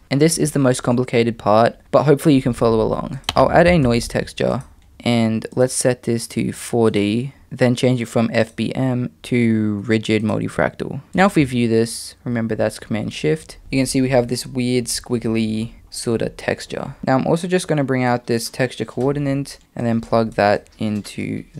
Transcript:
And this is the most complicated part, but hopefully you can follow along. I'll add a noise texture, and let's set this to 4D, then change it from FBM to rigid multifractal. Now if we view this, remember that's Command Shift, you can see we have this weird squiggly sort of texture. Now I'm also just going to bring out this texture coordinate and then plug that into